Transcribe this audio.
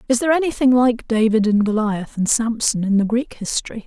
Is there anything like David and Goliath and Samson in the Greek history?